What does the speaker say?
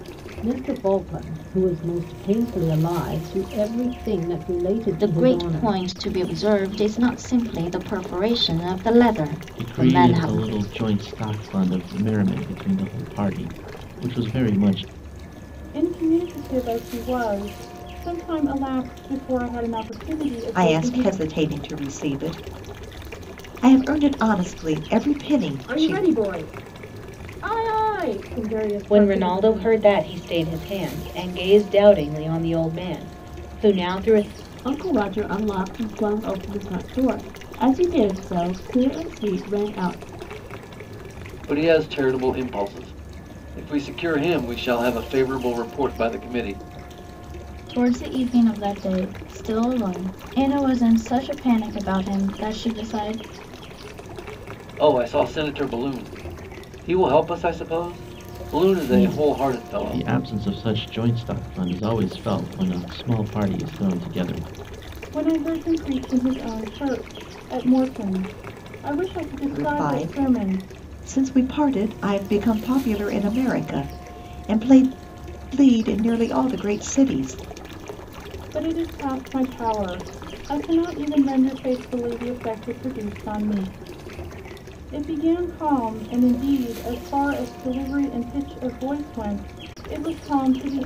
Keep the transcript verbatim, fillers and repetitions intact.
Mister Falcon, who was most painfully alive to everything that related to his honor. The great point to be observed is not simply the perforation of the leather. It created a little joint stocks fund of merriment between the whole party, which was very much incommunicative as he was. Some time elapsed before I had an opportunity of I asked, hesitating to receive it. I have earned it honestly, every penny. Are you ready, boy? Aye, aye! From various when Ronaldo heard that, he stayed his hand and gazed doubtingly on the old man, who now threw a... Uncle Roger unlocked and flung open the front door. As he did so, clear and sweet rang out. But he has charitable impulses. If we secure him, we shall have a favorable report by the committee. Towards the evening of that day, still alone, Anna was in such a panic about him that she decided... Oh, I saw Senator Balloon. He will help us, I suppose? Balloon is a wholehearted fellow. The absence of such joint stock fund is always felt when a small party is thrown together. When I heard him preach in his own church at Morton, I wish I could describe his sermon. Since we parted, I have become popular in America and played lead in nearly all the great cities. But it is past my power. I cannot even render faithfully the effect it produced on me. It began calm, and indeed, as far as delivery and pitch of voice went, it was calm to the